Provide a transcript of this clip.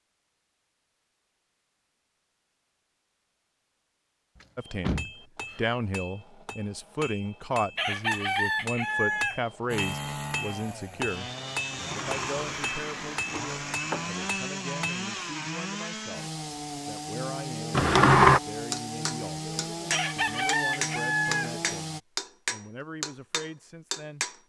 Left hand downhill, and his footing caught as he was with one foot half raised was insecure. If I go and prepare a place for you, I will come again and receive you unto myself, that where I am, there you may be also. He never wanted bread from that day, and whenever he was afraid since then,